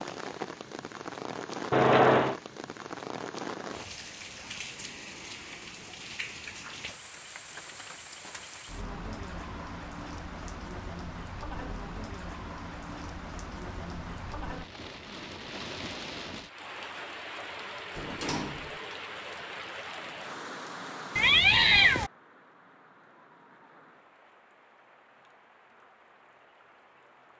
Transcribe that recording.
(no speech)